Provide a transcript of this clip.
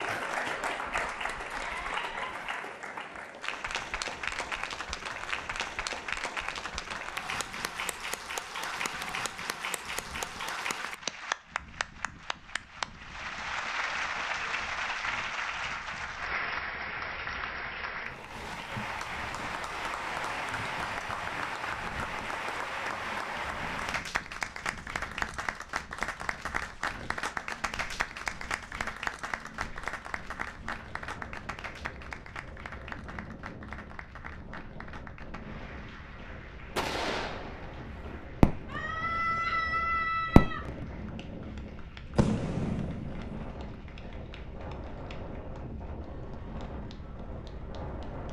(no speech)